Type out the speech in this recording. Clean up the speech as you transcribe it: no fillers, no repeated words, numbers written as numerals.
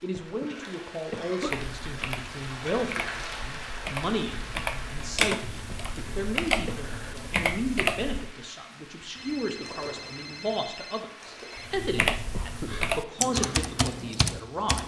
It is well to recall also the distinction between welfare, money, and safety. There may be, therefore, an immediate benefit to some which obscures the corresponding loss to others. Evidently, because of difficulties that arise,